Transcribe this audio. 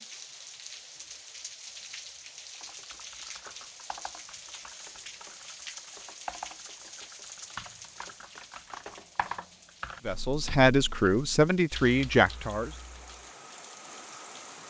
Vessels had as crew 73 jack tars.